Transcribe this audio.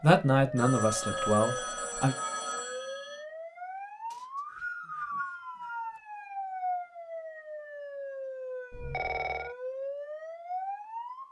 That night none of us slept well.